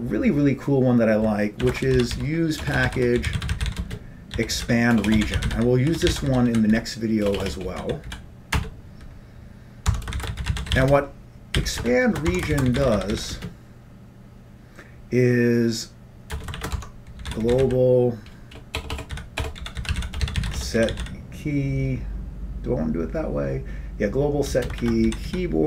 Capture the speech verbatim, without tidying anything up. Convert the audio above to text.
really, really cool one that I like, which is use package expand region. And we'll use this one in the next video as well. And what expand region does is global set key. Do I want to do it that way? Yeah, global set key keyboard.